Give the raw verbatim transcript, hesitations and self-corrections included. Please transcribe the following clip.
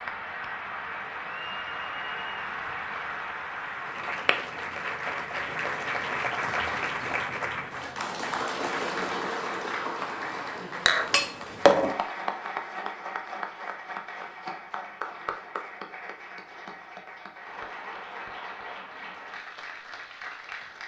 (no speech)